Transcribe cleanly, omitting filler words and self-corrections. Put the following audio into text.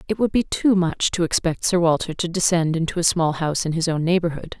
It would be too much to expect Sir Walter to descend into a small house in his own neighbourhood.